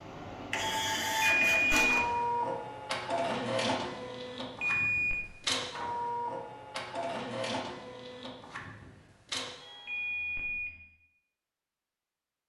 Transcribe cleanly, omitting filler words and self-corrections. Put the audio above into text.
(no speech)